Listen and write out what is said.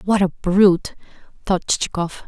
"What a brute," thought Chichikov.